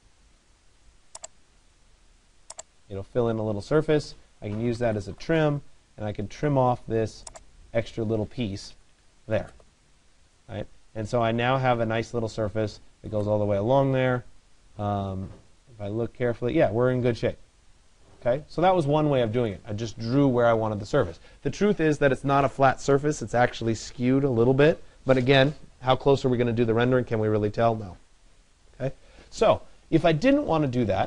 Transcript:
It'll fill in a little surface. I can use that as a trim, and I can trim off this extra little piece there. Right? And so I now have a nice little surface that goes all the way along there. If I look carefully, yeah, we're in good shape. Okay? So that was one way of doing it. I just drew where I wanted the surface. The truth is that it's not a flat surface. It's actually skewed a little bit. But again, how close are we going to do the rendering? Can we really tell? No. Okay? So if I didn't want to do that,